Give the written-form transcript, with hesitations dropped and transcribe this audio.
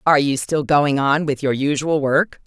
Are you still going on with your usual work?